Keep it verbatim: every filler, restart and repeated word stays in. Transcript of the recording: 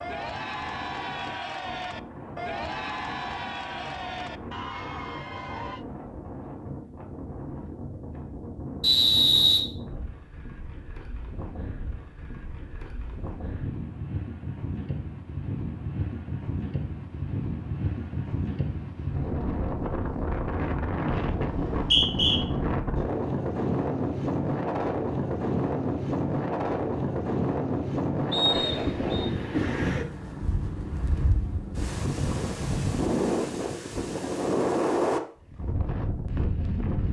(no speech)